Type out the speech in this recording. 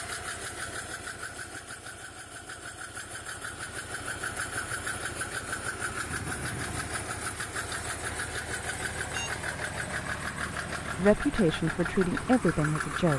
Reputation for treating everything as a joke.